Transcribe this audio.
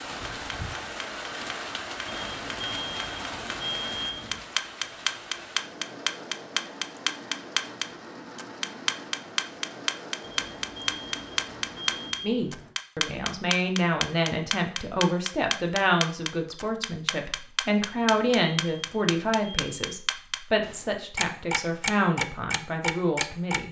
Males may now and then attempt to overstep the bounds of good sportsmanship and crowd in to 45 paces, but such tactics are frowned upon by the Rules Committee.